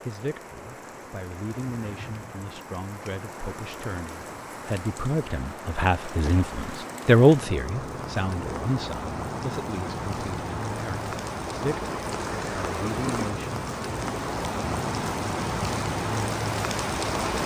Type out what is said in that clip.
His victory, by relieving the nation from the strong dread of Popish tyranny, had deprived him of half his influence. Their old theory, sound or unsound, was at least completely apparent. His victory, by relieving the nation